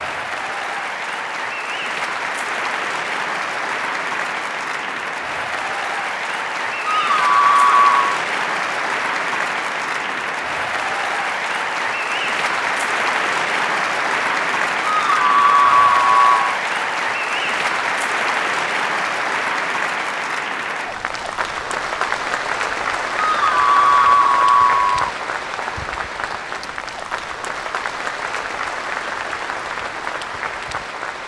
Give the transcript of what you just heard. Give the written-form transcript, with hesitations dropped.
(no speech)